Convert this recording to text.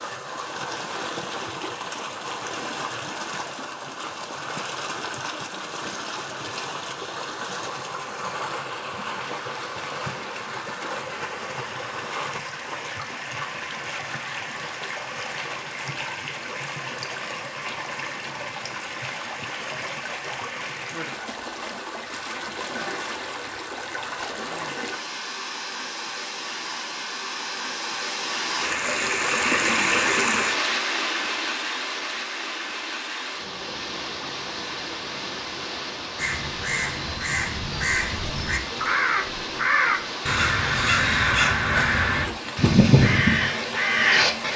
(no speech)